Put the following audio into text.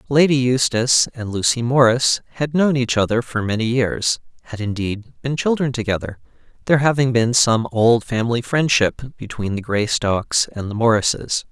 Lady Eustace and Lucy Morris had known each other for many years, had indeed been children together, there having been some old family friendship between the Greystocks and the Morrises.